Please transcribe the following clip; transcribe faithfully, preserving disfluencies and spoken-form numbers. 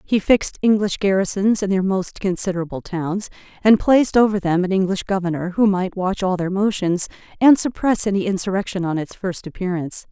He fixed English garrisons in their most considerable towns, and placed over them an English governor who might watch all their motions and suppress any insurrection on its first appearance.